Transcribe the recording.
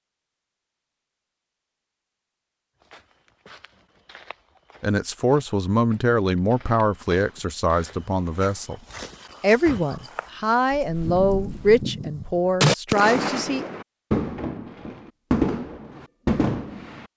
and its force was momentarily more powerfully exercised upon the vessel. Everyone, high and low, rich and poor, strives to see